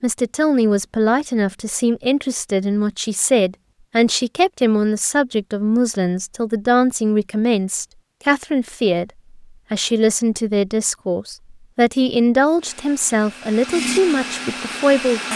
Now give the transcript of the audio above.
Mr. Tilney was polite enough to seem interested in what she said, and she kept him on the subject of muslins till the dancing recommenced. Catherine feared, as she listened to their discourse, that he indulged himself a little too much with the foible